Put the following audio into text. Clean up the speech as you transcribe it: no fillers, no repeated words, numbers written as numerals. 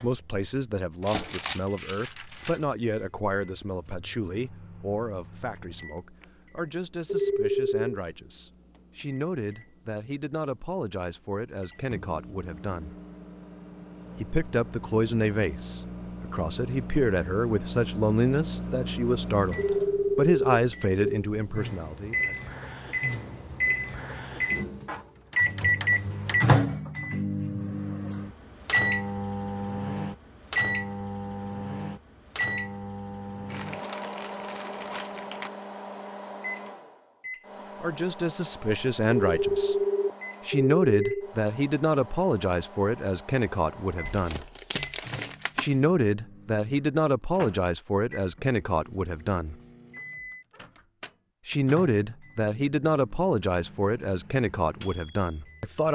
Most places that have lost the smell of earth, but not yet acquired the smell of patchouli, or of factory smoke, are just as suspicious and righteous. She noted that he did not apologize for it as Kennicott would have done. He picked up the cloisonné vase. Across it he peered at her with such loneliness that she was startled, but his eyes faded into impersonality are just as suspicious and righteous. She noted that he did not apologize for it as Kennicott would have done. She noted that he did not apologize for it as Kennicott would have done. She noted that he did not apologize for it as Kennicott would have done. I thought